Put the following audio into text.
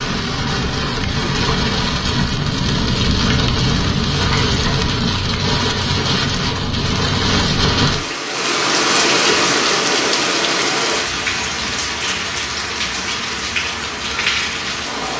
(no speech)